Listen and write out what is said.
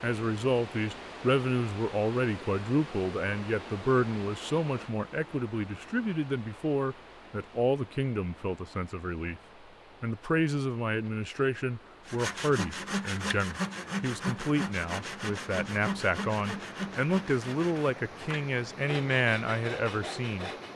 As a result, these revenues were already quadrupled, and yet the burden was so much more equitably distributed than before that all the kingdom felt a sense of relief. And the praises of my administration were hearty and generous. He was complete now, with that knapsack on, and looked as little like a king as any man I had ever seen.